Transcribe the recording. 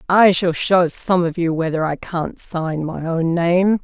I shall show some of you whether I can't sign my own name.